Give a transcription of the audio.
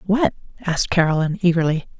"What?" asked Carolyn eagerly.